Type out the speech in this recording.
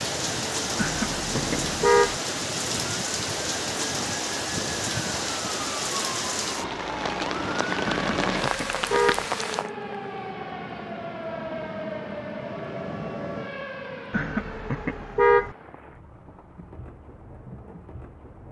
(no speech)